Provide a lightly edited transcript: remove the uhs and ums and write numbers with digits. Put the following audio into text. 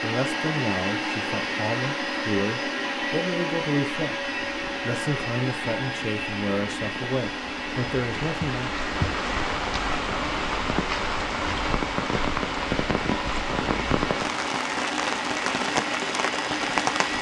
Lesson now to front calmer, clear, what are we able to reflect? Less inclined to fret and chafe and wear ourselves away, but there is nothing else.